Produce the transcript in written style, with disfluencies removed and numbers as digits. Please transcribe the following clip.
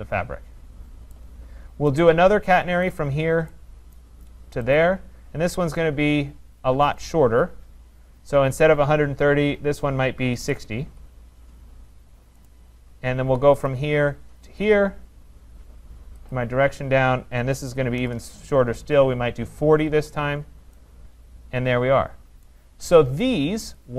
the fabric. We'll do another catenary from here to there, and this one's going to be a lot shorter. So instead of 130, this one might be 60. And then we'll go from here to here, to my direction down, and this is going to be even shorter still. We might do 40 this time, and there we are. So these